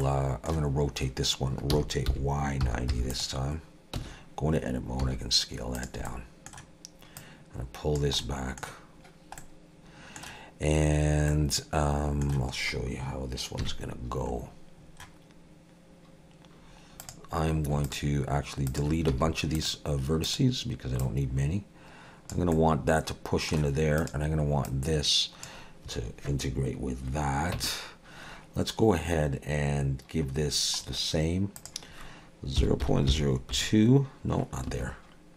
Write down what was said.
I'm going to rotate this one, rotate Y 90 this time. Go into edit mode, I can scale that down. I'm going to pull this back. And I'll show you how this one's going to go. I'm going to actually delete a bunch of these vertices because I don't need many. I'm going to want that to push into there, and I'm going to want this to integrate with that. Let's go ahead and give this the same 0.02. No, not there.